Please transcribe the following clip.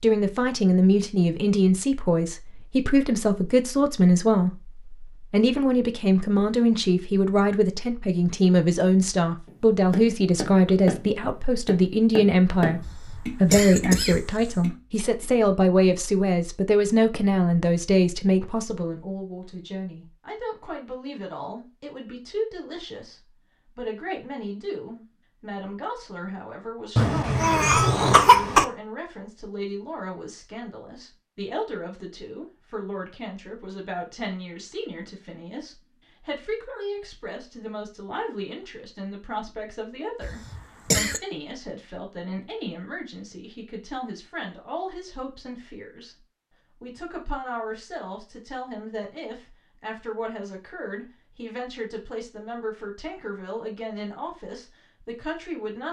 During the fighting in the mutiny of Indian sepoys, he proved himself a good swordsman as well. And even when he became commander-in-chief, he would ride with a tent-pegging team of his own staff. Dalhousie described it as the outpost of the Indian Empire, a very accurate title. He set sail by way of Suez, but there was no canal in those days to make possible an all-water journey. I don't quite believe it all. It would be too delicious, but a great many do. Madame Goesler, however, was strong. The report in reference to Lady Laura was scandalous. The elder of the two, for Lord Cantrip was about 10 years senior to Phineas, had frequently expressed the most lively interest in the prospects of the other, and Phineas had felt that in any emergency he could tell his friend all his hopes and fears. We took upon ourselves to tell him that if, after what has occurred, he ventured to place the member for Tankerville again in office, the country would not